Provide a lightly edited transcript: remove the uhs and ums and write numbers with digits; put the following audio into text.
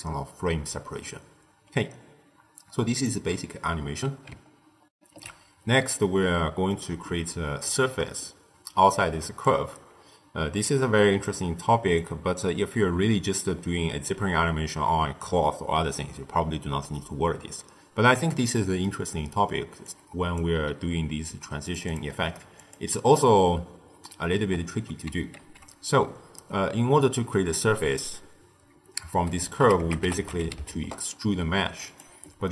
some of frame separation. Okay, so this is the basic animation. Next, we are going to create a surface outside this curve. This is a very interesting topic, but if you're really just doing a zippering animation on a cloth or other things, you probably do not need to worry this. But I think this is an interesting topic when we're doing this transition effect. It's also a little bit tricky to do. So in order to create a surface from this curve, we basically to extrude the mesh.